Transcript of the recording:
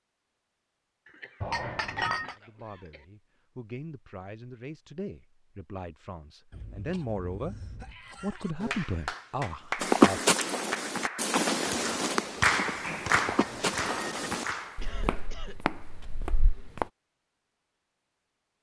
"The Barberry, who gained the prize in the race today," replied Franz. "And then, moreover, what could happen to him?"